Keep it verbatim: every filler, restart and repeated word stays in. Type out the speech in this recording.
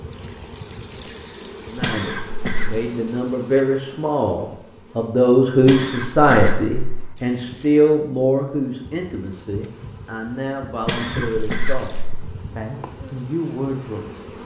Made the number very small of those whose society and still more whose intimacy I now voluntarily sought. Okay? Your words were